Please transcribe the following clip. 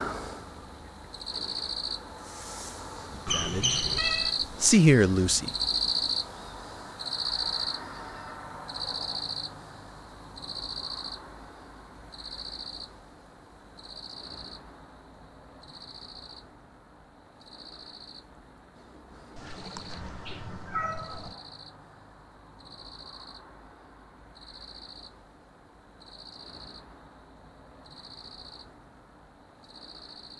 Damage. See here, Lucy.